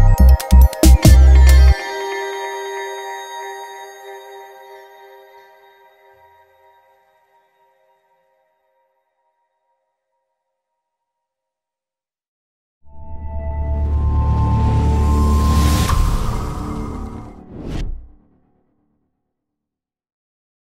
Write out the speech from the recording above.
(no speech)